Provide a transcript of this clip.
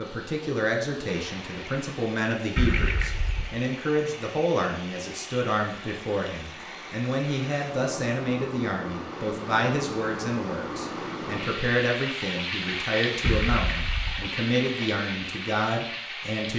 a particular exhortation to the principal men of the Hebrews, and encouraged the whole army as it stood armed before him. And when he had thus animated the army, both by his words and works, and prepared everything, he retired to a mountain, and committed the army to God and to